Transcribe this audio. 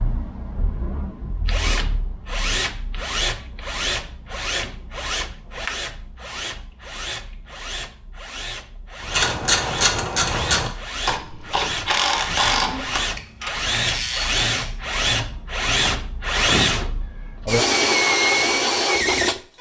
(no speech)